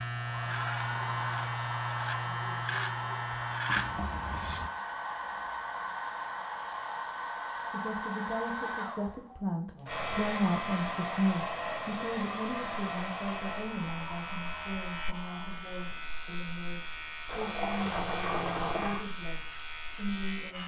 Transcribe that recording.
suggested a delicate exotic plant growing out onto the snow. He says that many Vatuvans felt their own about an appearance somewhat aboard sailing where it floated on the water along a fluid of lead, seemingly